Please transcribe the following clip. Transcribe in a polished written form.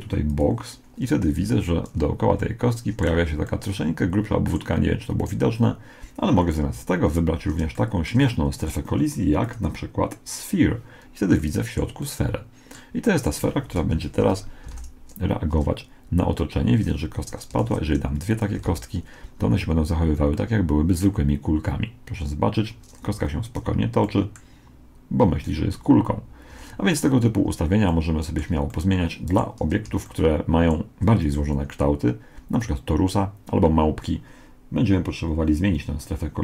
tutaj box i wtedy widzę, że dookoła tej kostki pojawia się taka troszeczkę grubsza obwódka. Nie wiem, czy to było widoczne, ale mogę zamiast tego wybrać również taką śmieszną strefę kolizji, jak na przykład Sphere. I wtedy widzę w środku sferę. I to jest ta sfera, która będzie teraz reagować na otoczenie. Widzę, że kostka spadła. Jeżeli dam dwie takie kostki, to one się będą zachowywały tak, jak byłyby zwykłymi kulkami. Proszę zobaczyć, kostka się spokojnie toczy, bo myśli, że jest kulką. A więc tego typu ustawienia możemy sobie śmiało pozmieniać dla obiektów, które mają bardziej złożone kształty, na przykład torusa albo małpki. Będziemy potrzebowali zmienić tę strefę kolizji.